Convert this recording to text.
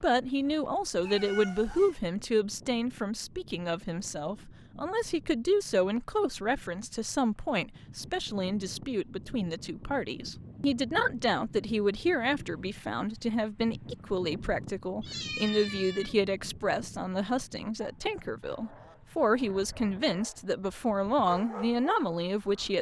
But he knew also that it would behoove him to abstain from speaking of himself, unless he could do so in close reference to some point, specially in dispute between the two parties. He did not doubt that he would hereafter be found to have been equally practical in the view that he had expressed on the hustings at Tankerville, for he was convinced that before long the anomaly of which he had